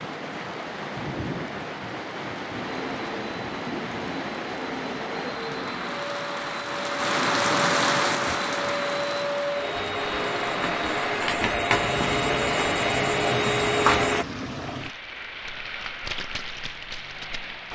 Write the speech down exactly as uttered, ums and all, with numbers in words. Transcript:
(no speech)